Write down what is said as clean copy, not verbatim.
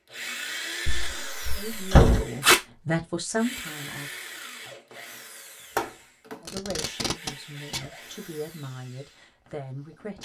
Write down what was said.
that for some time adoration was more to be admired than regretted.